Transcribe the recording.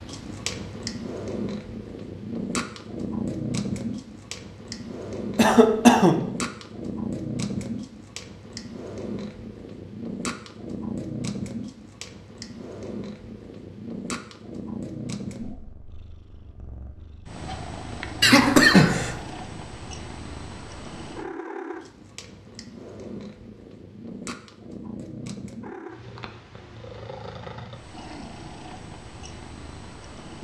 (no speech)